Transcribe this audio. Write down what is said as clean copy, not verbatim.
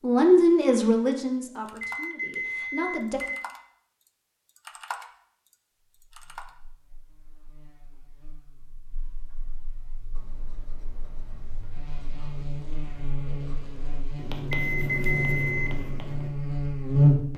London is religion's opportunity, not the